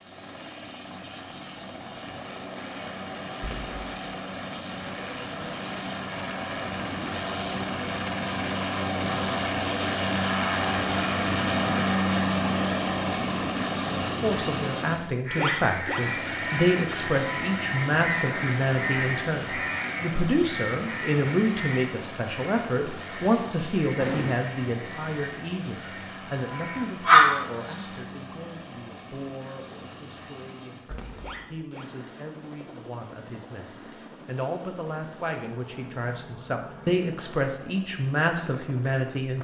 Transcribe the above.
Force of their acting to the fact that they express each massive humanity in turn. The producer, in a mood to make a special effort, wants to feel that he has the entire evening, and that nothing before or after is going to be a bore or destroy the impression. He loses every one of his men, and all but the last wagon which he drives himself. They express each massive humanity in